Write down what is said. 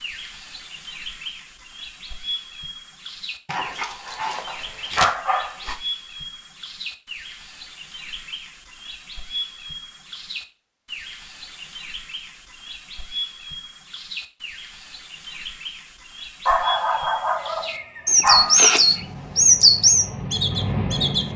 (no speech)